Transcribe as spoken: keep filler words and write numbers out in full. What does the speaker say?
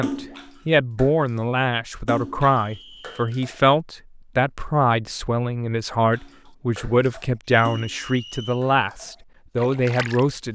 He had borne the lash without a cry, for he felt that pride swelling in his heart which would have kept down a shriek to the last, though they had roasted